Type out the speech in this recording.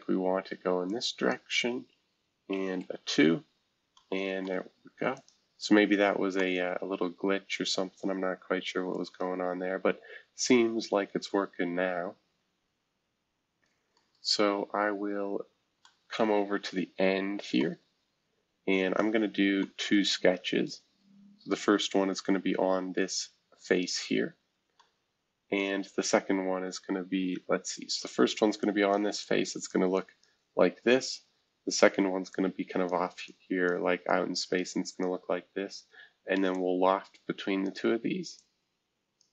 we want to go in this direction, and a 2, and there we go. So maybe that was a little glitch or something. I'm not quite sure what was going on there, but seems like it's working now. So I will come over to the end here, and I'm going to do 2 sketches. The first one is going to be on this face here, and the second one is going to be, let's see, so the first one's going to be on this face. It's going to look like this. The second one's going to be kind of off here, like out in space, and it's going to look like this. And then we'll loft between the 2 of these.